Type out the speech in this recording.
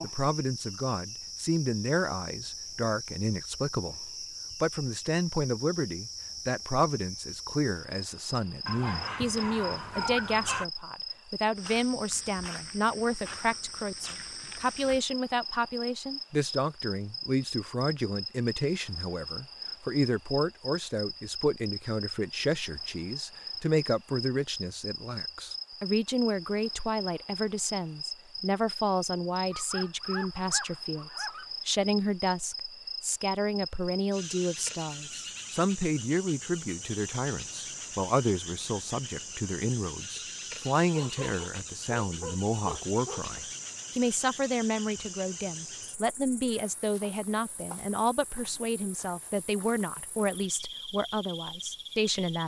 The providence of God seemed in their eyes dark and inexplicable, but from the standpoint of liberty, that providence is clear as the sun at noon. He's a mule, a dead gastropod, without vim or stamina, not worth a cracked kreutzer. Copulation without population? This doctoring leads to fraudulent imitation, however, for either port or stout is put into counterfeit Cheshire cheese to make up for the richness it lacks. A region where gray twilight ever descends, never falls on wide sage-green pasture fields, shedding her dusk, scattering a perennial dew of stars. Some paid yearly tribute to their tyrants, while others were still subject to their inroads, flying in terror at the sound of the Mohawk war cry. He may suffer their memory to grow dim, let them be as though they had not been, and all but persuade himself that they were not, or at least were otherwise. Station in that